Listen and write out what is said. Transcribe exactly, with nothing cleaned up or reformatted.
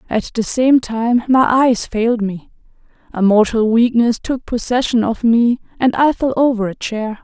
At the same time, my eyes failed me. A mortal weakness took possession of me, and I fell over a chair.